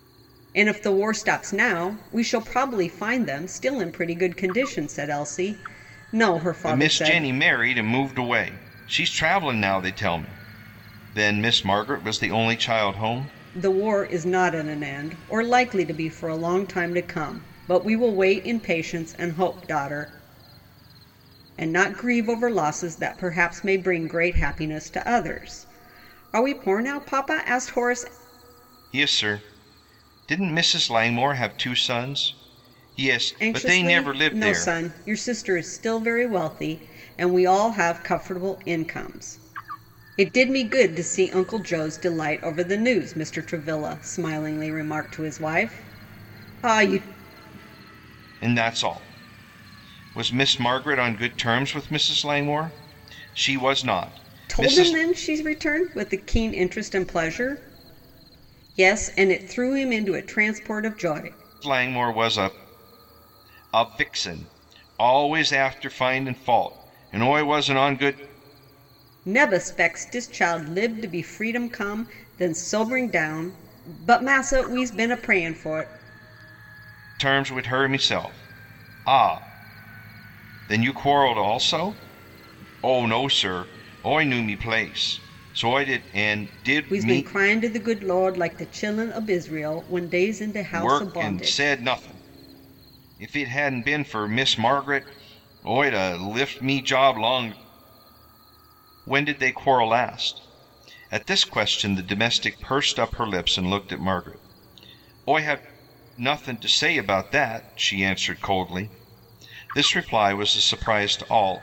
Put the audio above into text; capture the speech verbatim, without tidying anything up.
"And if the war stops now, we shall probably find them still in pretty good condition," said Elsie. "No," her father Miss said. Miss Jenny married and moved away. She's traveling now, they tell me." "Then Miss Margaret was the only child home?" "The war is not at an end, or likely to be for a long time to come. But we will wait in patience and hope, daughter, and not grieve over losses that perhaps may bring great happiness to others." "Are we poor now, papa?" asked Horace. "Yes, sir. Didn't Missus Langmore have two sons?" "Yes, anxiously, but they never lived no, there." "No, son. Your sister is still very wealthy, and we all have comfortable incomes." "It did me good to see Uncle Joe's delight over the news," Mister Travilla smilingly remarked to his wife. "Ah, you..." "And that's all. Was Miss Margaret on good terms with Missus Langmore?" "She was not." "Told Missus him then?" she returned, with a keen interest and pleasure. "Yes, and it threw him into a transport of joy." "Langmore was a a vixen, always after finding fault, and I wasn't on good..." "Nebba spects dis child lived to be freedom come, then sobering down. But massa, we's been a prayin' for it." "Terms with her myself." "Ah, then you quarreled also?" "Oh no, sir. I knew me place, so I did, and did We's me... been crying to the good Lord like the children of Israel when days in the house Work of bondage." "And said nothing. If it hadn't been for Miss Margaret, I'd a lift me job long..." "When did they quarrel last?" At this question the domestic pursed up her lips and looked at Margaret. "I have nothing to say about that," she answered coldly. This reply was a surprise to all,